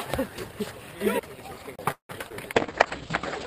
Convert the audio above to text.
(no speech)